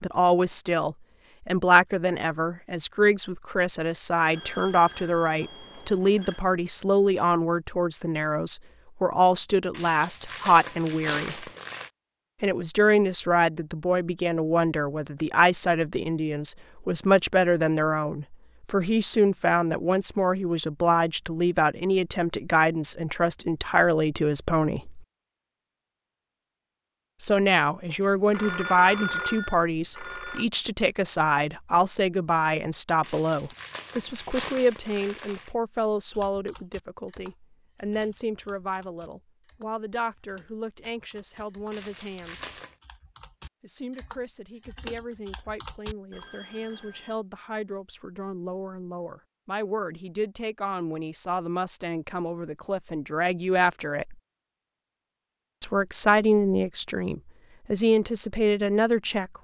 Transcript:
but all was still, and blacker than ever, as Griggs, with Chris at his side, turned off to the right to lead the party slowly onward towards the Narrows, where all stood at last, hot and weary. And it was during this ride that the boy began to wonder whether the eyesight of the Indians was much better than their own, for he soon found that once more he was obliged to leave out any attempt at guidance and trust entirely to his pony. So now, as you are going to divide into 2 parties, each to take a side, I'll say goodbye and stop below." This was quickly obtained, and the poor fellow swallowed it with difficulty, and then seemed to revive a little, while the doctor, who looked anxious, held one of his hands. It seemed to Chris that he could see everything quite plainly as their hands which held the hide ropes were drawn lower and lower. My word, he did take on when he saw the Mustang come over the cliff and drag you after it. Were exciting in the extreme, as he anticipated another check